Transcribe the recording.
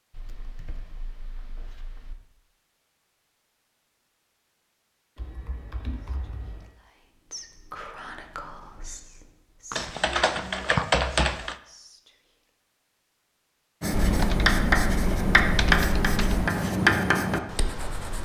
(no speech)